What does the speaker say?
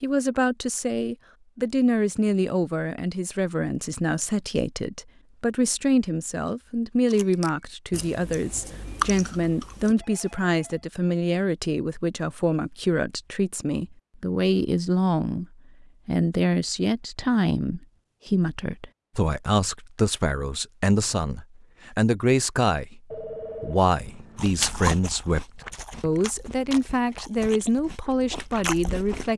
He was about to say, "The dinner is nearly over and His Reverence is now satiated," but restrained himself and merely remarked to the others, "Gentlemen, don't be surprised at the familiarity with which our former curate treats me." "The way is long, and there's yet time," he muttered. So I asked the sparrows and the sun and the grey sky why these friends wept. That in fact there is no polished body that reflects